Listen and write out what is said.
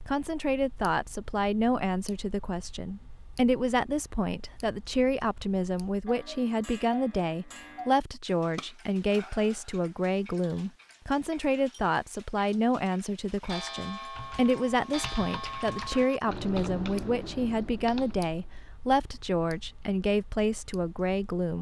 Concentrated thought supplied no answer to the question, and it was at this point that the cheery optimism with which he had begun the day left George and gave place to a gray gloom. Concentrated thought supplied no answer to the question, and it was at this point that the cheery optimism with which he had begun the day left George and gave place to a gray gloom.